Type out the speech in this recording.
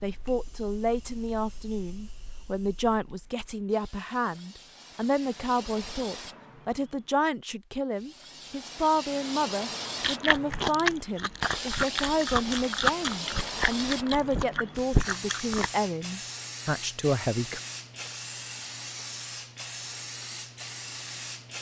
They fought till late in the afternoon, when the giant was getting the upper hand, and then the cowboy thought that if the giant should kill him, his father and mother would never find him or set eyes on him again, and he would never get the daughter of the King of Erin attached to a heavy